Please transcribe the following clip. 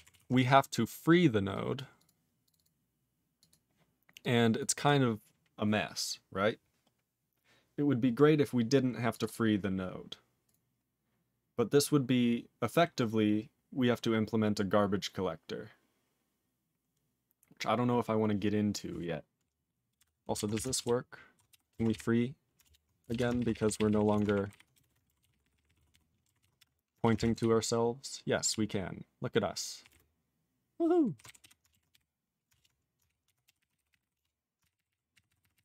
we have to free the node, and it's kind of a mess, right? It would be great if we didn't have to free the node. But this would be, effectively, we have to implement a garbage collector, which I don't know if I want to get into yet. Also, does this work? Can we free again because we're no longer pointing to ourselves? Yes, we can. Look at us. Woohoo!